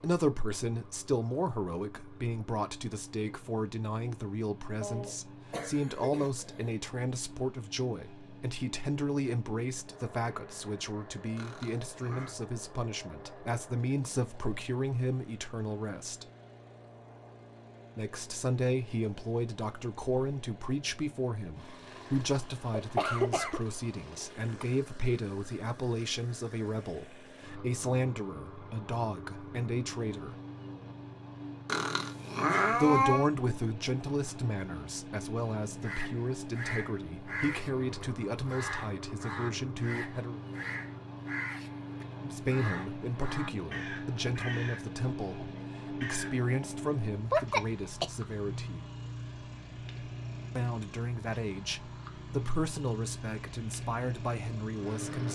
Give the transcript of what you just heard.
Another person, still more heroic, being brought to the stake for denying the real presence, seemed almost in a transport of joy, and he tenderly embraced the faggots which were to be the instruments of his punishment, as the means of procuring him eternal rest. Next Sunday, he employed Dr. Corin to preach before him, who justified the king's proceedings, and gave Peto the appellations of a rebel, a slanderer, a dog, and a traitor. Though adorned with the gentlest manners, as well as the purest integrity, he carried to the utmost height his aversion to heterodoxy. Spanham, in particular, the gentleman of the temple, experienced from him the greatest severity. Found during that age, the personal respect inspired by Henry was